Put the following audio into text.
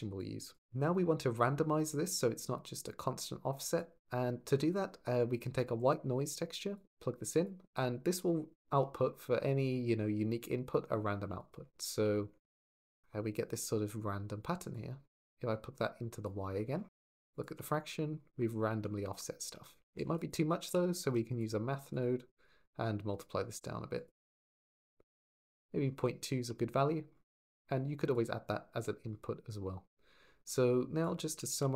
we'll use. Now we want to randomize this so it's not just a constant offset, and to do that we can take a white noise texture, plug this in, and this will output for any unique input a random output. So we get this sort of random pattern here. If I put that into the Y again, look at the fraction, we've randomly offset stuff. It might be too much though, so we can use a math node and multiply this down a bit. Maybe 0.2 is a good value, and you could always add that as an input as well. So now just to summarize,